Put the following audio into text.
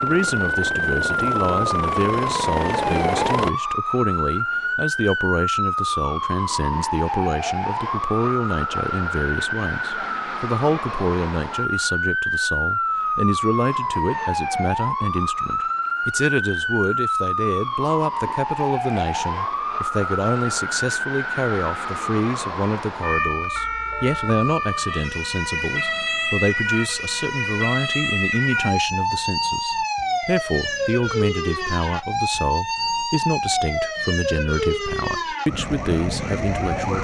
The reason of this diversity lies in the various souls being distinguished accordingly as the operation of the soul transcends the operation of the corporeal nature in various ways. For the whole corporeal nature is subject to the soul, and is related to it as its matter and instrument. Its editors would, if they dared, blow up the capital of the nation if they could only successfully carry off the frieze of one of the corridors. Yet they are not accidental sensibles, for they produce a certain variety in the immutation of the senses. Therefore, the augmentative power of the soul is not distinct from the generative power, which with these have intellectual